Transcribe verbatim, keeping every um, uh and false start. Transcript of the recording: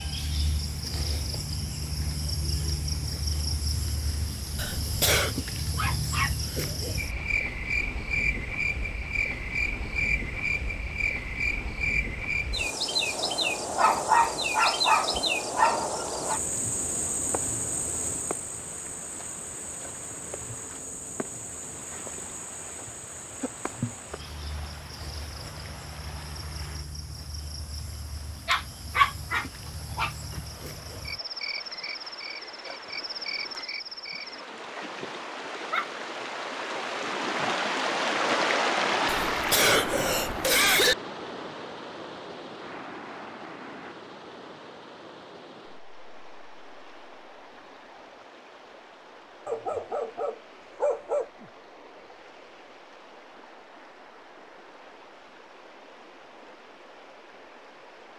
(no speech)